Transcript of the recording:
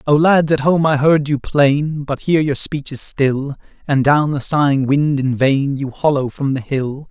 O lads, at home I heard you plain, but here your speech is still, and down the sighing wind in vain you hollo from the hill.